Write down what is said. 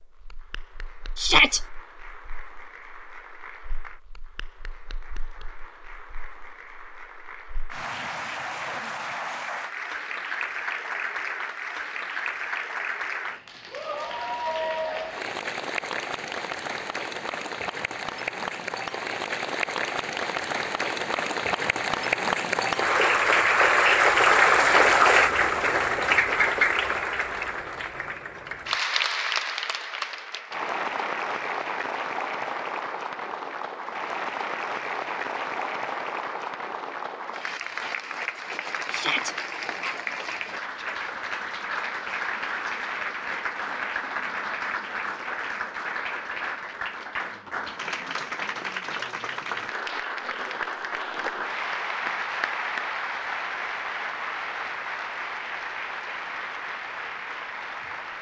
Shit!